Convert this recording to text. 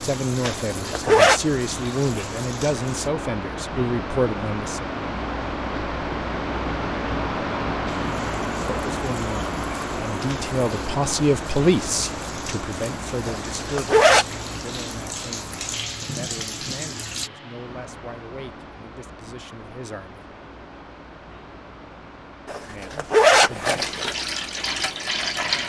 7 North Enders have been seriously wounded and a dozen South Enders were reportedly missing. What was going on and detailed a posse of police to prevent further disturbance. The veteran commander was no less wide awake in the disposition of his army. Men,